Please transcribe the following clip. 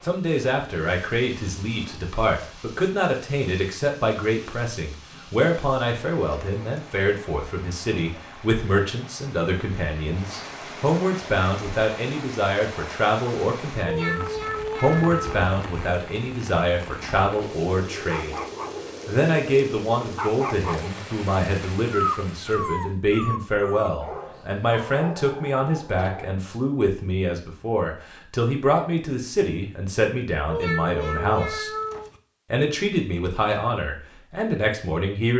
Some days after I craved his leave to depart, but could not obtain it except by great pressing; whereupon I farewelled him, and fared forth from his city, with merchants and other companions, homewards bound without any desire for travel or companions, homewards bound without any desire for travel or trade. Then I gave the wand of gold to him whom I had delivered from the serpent, and bade him farewell. And my friend took me on his back, and flew with me as before, till he brought me to the city, and set me down in my own house, and entreated me with high honour; and the next morning he